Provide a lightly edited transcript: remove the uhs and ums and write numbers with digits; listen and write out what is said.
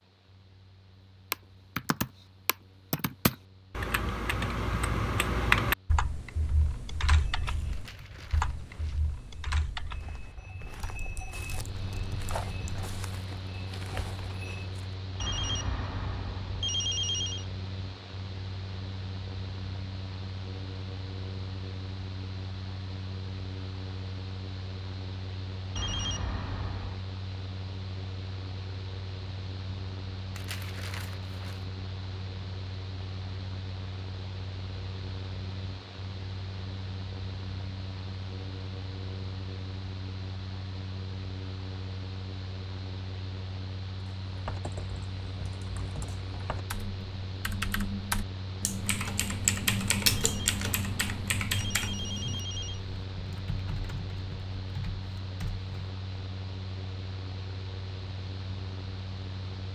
(no speech)